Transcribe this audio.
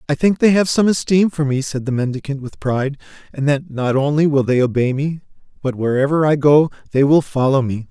"I think they have some esteem for me," said the mendicant with pride, "and that not only will they obey me, but wherever I go they will follow me."